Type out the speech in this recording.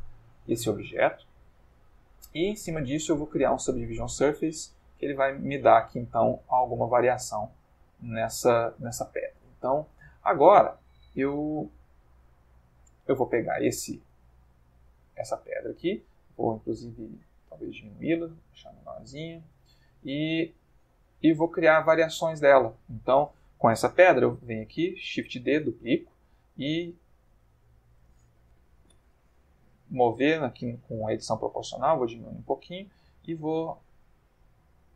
esse objeto. E em cima disso eu vou criar um Subdivision Surface, que ele vai me dar aqui então alguma variação nessa pedra. Então agora eu vou pegar essa pedra aqui, vou inclusive talvez diminuí-la, deixar menorzinha, e vou criar variações dela. Então com essa pedra eu venho aqui, Shift D, duplico, e mover aqui com a edição proporcional, vou diminuir um pouquinho, e vou